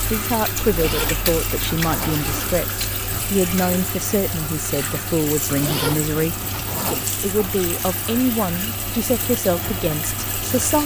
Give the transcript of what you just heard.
His heart quivered at the thought that she might be indiscreet. He had known for certain, he said, the fool would bring him to misery. It would be of any one who set herself against society.